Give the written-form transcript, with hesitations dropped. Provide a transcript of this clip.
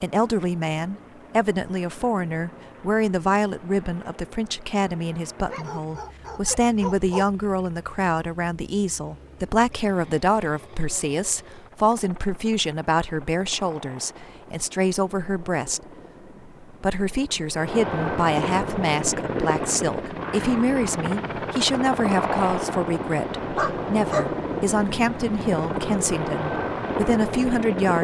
An elderly man, evidently a foreigner, wearing the violet ribbon of the French Academy in his buttonhole, was standing with a young girl in the crowd around the easel. The black hair of the daughter of Perseus falls in profusion about her bare shoulders and strays over her breast, but her features are hidden by a half mask of black silk. If he marries me, he shall never have cause for regret. Never is on Campden Hill, Kensington, within a few hundred yards